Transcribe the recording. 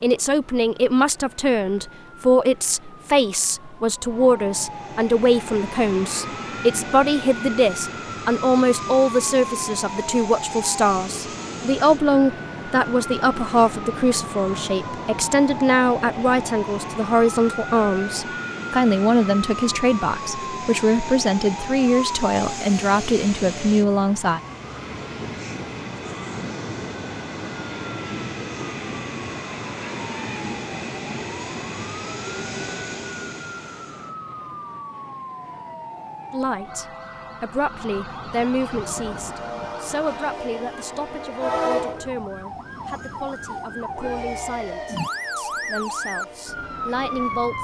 In its opening, it must have turned, for its face was toward us and away from the cones. Its body hid the disk and almost all the surfaces of the two watchful stars. The oblong that was the upper half of the cruciform shape extended now at right angles to the horizontal arms. Finally, one of them took his trade box, which represented 3 years' toil, and dropped it into a canoe alongside. Light. Abruptly, their movement ceased, so abruptly that the stoppage of all ordered turmoil had the quality of an appalling silence themselves. Lightning bolts